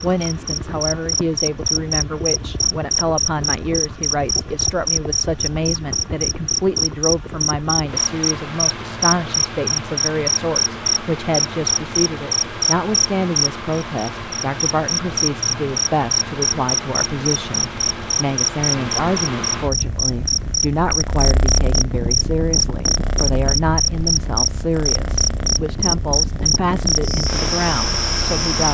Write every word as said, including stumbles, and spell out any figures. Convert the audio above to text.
One instance, however, he is able to remember, which, when it fell upon my ears, he writes, it struck me with such amazement that it completely drove from my mind a series of most astonishing statements of various sorts, which had just preceded it. Notwithstanding this protest, Doctor Barton proceeds to do his best to reply to our position. Mangasarian's arguments, fortunately, do not require to be taken very seriously, for they are not in themselves serious. He was templed and fastened it into the ground, so he does.